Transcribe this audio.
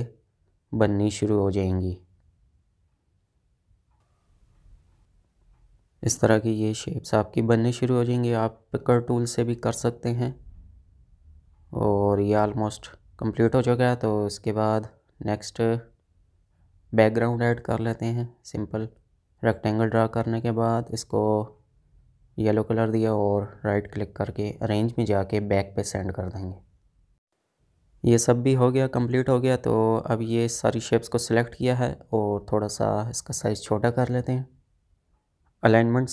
बननी शुरू हो जाएंगी। इस तरह की ये शेप्स आपकी बनने शुरू हो जाएंगी। आप पिकर टूल से भी कर सकते हैं। और ये ऑलमोस्ट कंप्लीट हो चुका है। तो इसके बाद नेक्स्ट बैकग्राउंड ऐड कर लेते हैं। सिंपल रेक्टेंगल ड्रा करने के बाद इसको येलो कलर दिया और राइट क्लिक करके अरेंज में जाके बैक पे सेंड कर देंगे। ये सब भी हो गया, कंप्लीट हो गया। तो अब ये सारी शेप्स को सिलेक्ट किया है और थोड़ा सा इसका साइज़ छोटा कर लेते हैं। अलाइनमेंट